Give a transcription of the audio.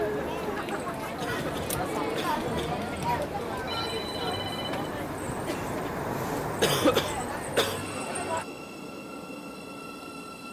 (no speech)